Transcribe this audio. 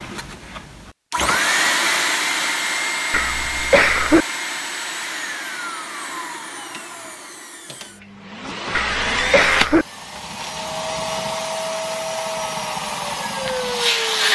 (no speech)